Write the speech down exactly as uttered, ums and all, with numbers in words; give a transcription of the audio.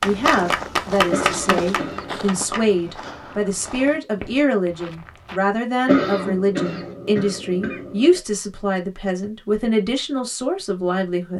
We have, that is to say, been swayed by the spirit of irreligion rather than of religion. Industry used to supply the peasant with an additional source of livelihood.